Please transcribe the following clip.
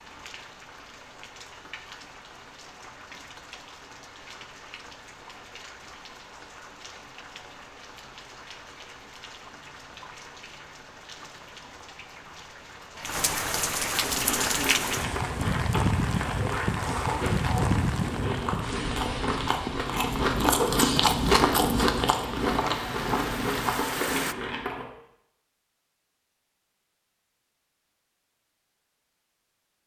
(no speech)